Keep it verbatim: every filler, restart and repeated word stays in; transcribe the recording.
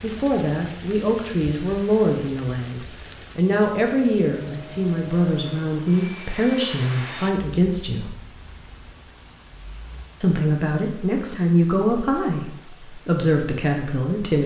Before that, we oak trees were lords in the land, and now every year I see my brothers around me perishing in the fight against you. Something about it next time you go up high, observed the caterpillar timidly.